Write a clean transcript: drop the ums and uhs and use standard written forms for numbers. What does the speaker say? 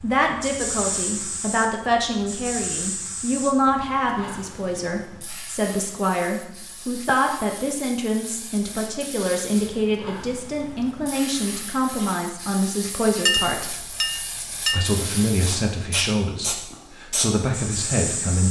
That difficulty about the fetching and carrying you will not have, Mrs. Poyser, said the squire, who thought that this entrance into particulars indicated a distant inclination to compromise on Mrs. Poyser's part. I saw the familiar set of his shoulders, saw the back of his head come in